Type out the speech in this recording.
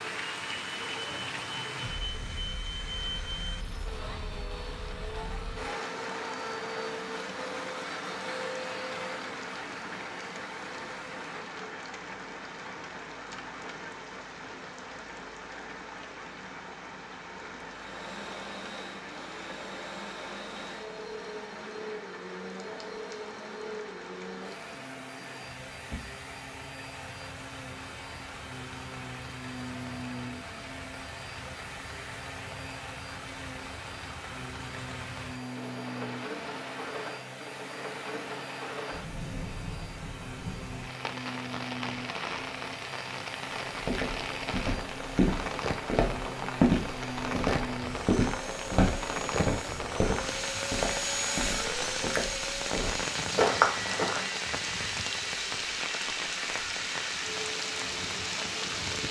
(no speech)